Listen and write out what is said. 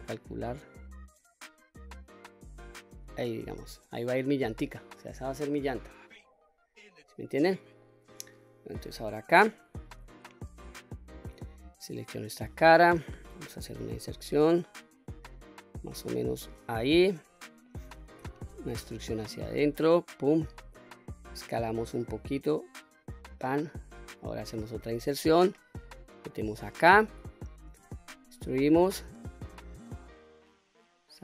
calcular. Ahí, digamos, ahí va a ir mi llantica, o sea, esa va a ser mi llanta. ¿Me entienden? Entonces ahora acá selecciono esta cara, vamos a hacer una inserción más o menos ahí, una extrusión hacia adentro, pum, escalamos un poquito, pan, ahora hacemos otra inserción, metemos acá, extruimos,